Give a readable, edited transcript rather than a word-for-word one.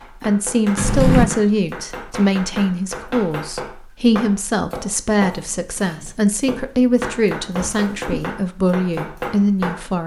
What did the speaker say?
and seemed still resolute to maintain his cause. He himself despaired of success and secretly withdrew to the sanctuary of Beaulieu in the New Forest.